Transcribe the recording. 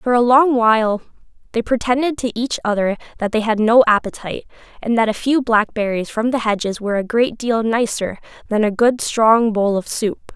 For a long while, they pretended to each other that they had no appetite, and that a few blackberries from the hedges were a great deal nicer than a good strong bowl of soup.